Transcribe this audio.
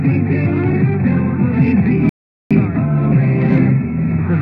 (no speech)